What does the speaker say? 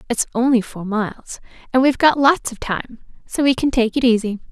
It's only 4 miles, and we've got lots of time, so we can take it easy.